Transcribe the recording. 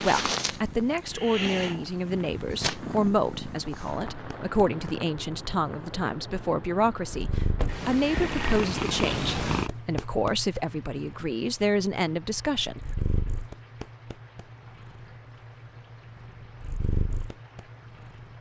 Well, at the next ordinary meeting of the neighbours, or mote, as we call it, according to the ancient tongue of the times before bureaucracy, a neighbour proposes the change, and of course, if everybody agrees, there is an end of discussion.